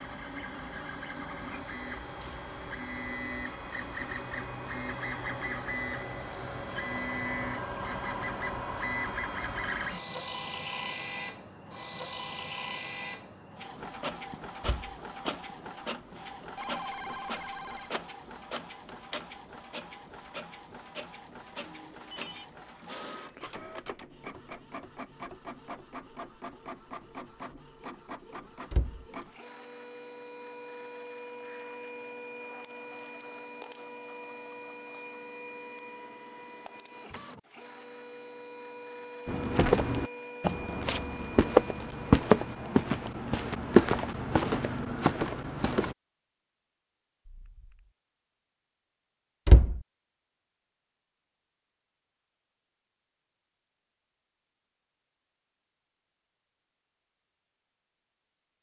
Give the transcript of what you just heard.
(no speech)